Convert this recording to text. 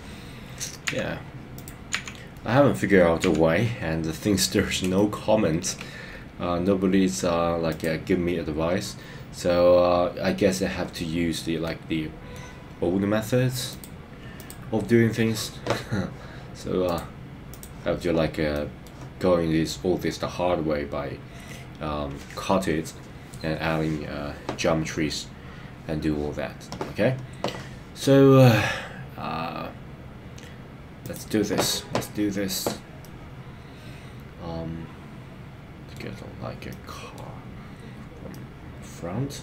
Yeah, I haven't figured out a way, and since there's no comment, nobody's give me advice, so I guess I have to use the old methods of doing things. So I have to going all this the hard way by cut it and adding geometries and do all that. Okay, so let's do this. To get on like a car from front.